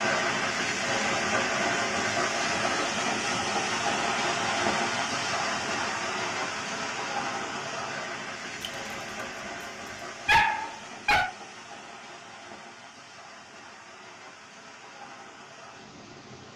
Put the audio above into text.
(no speech)